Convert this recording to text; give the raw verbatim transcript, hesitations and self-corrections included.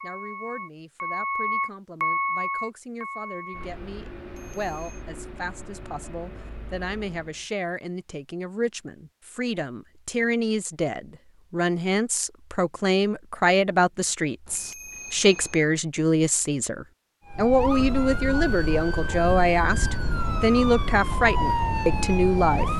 Now reward me for that pretty compliment by coaxing your father to get me well as fast as possible, that I may have a share in the taking of Richmond. Freedom, tyranny is dead. Run hence, proclaim, cry it about the streets. Shakespeare's Julius Caesar. And what will you do with your liberty, Uncle Joe? I asked. Then he looked half frightened, awake to new life.